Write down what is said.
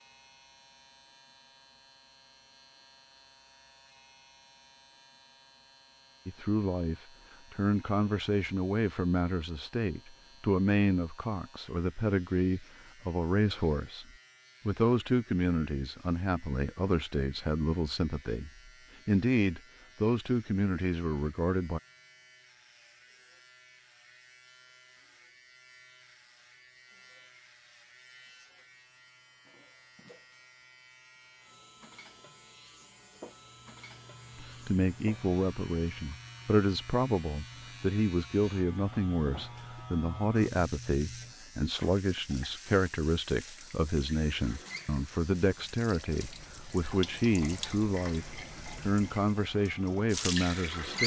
Through life, turn conversation away from matters of state, to a mane of cocks or the pedigree of a racehorse. With those two communities, unhappily, other states had little sympathy. Indeed, those two communities were regarded by to make equal reparation, but it is probable that he was guilty of nothing worse than the haughty apathy and sluggishness characteristic of his nation, for the dexterity with which he, through life, turned conversation away from matters of state.